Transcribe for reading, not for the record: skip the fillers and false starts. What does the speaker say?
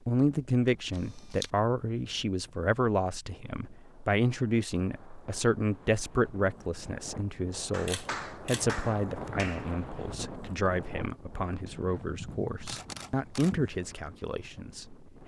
only the conviction that already she was forever lost to him, by introducing a certain desperate recklessness into his soul, had supplied the final impulse to drive him upon his rover's course. Not entered his calculations,